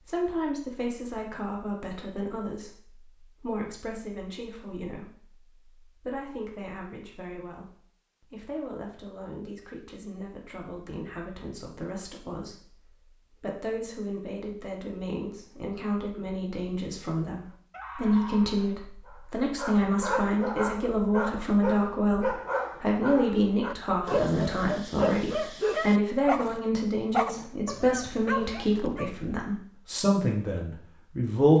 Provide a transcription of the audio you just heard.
Sometimes the faces I carve are better than others, more expressive and cheerful, you know, but I think they average very well. If they were left alone, these creatures never troubled the inhabitants of the rest of Oz, but those who invaded their domains encountered many dangers from them. Then he continued, "The next thing I must find is a gill of water from a dark well. I've nearly been nicked half a dozen times already, and if they're going into dangers, it's best for me to keep away from them." Something, then, revolted